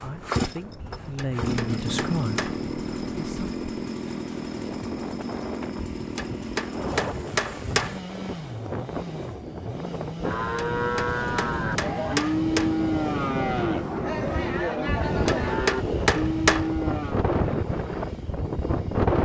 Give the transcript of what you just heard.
I think the lady you describe is some...